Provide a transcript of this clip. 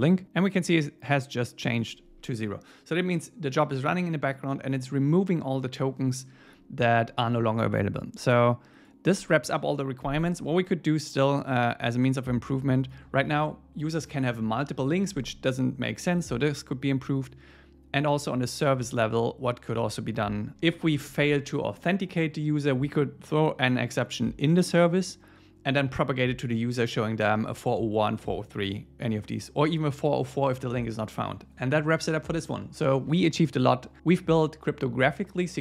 link, and we can see it has just changed to 0. So that means the job is running in the background and it's removing all the tokens that are no longer available. So this wraps up all the requirements. What we could do still as a means of improvement, right now users can have multiple links, which doesn't make sense. So this could be improved. And also on the service level, what could also be done? If we fail to authenticate the user, we could throw an exception in the service and then propagate it to the user, showing them a 401, 403, any of these, or even a 404 if the link is not found. And that wraps it up for this one. So we achieved a lot. We've built cryptographically